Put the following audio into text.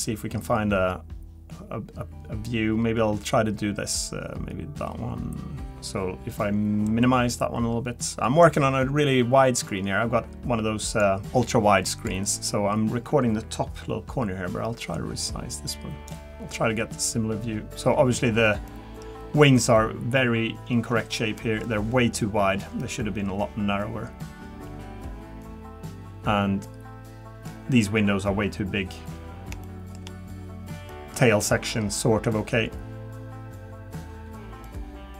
see if we can find a view. Maybe I'll try to do this, maybe that one. So if I minimize that one a little bit, I'm working on a really wide screen here. I've got one of those ultra wide screens, so I'm recording the top little corner here, but I'll try to resize this one. I'll try to get the similar view. So obviously the wings are very incorrect shape here. They're way too wide. They should have been a lot narrower. And these windows are way too big. Tail section sort of okay.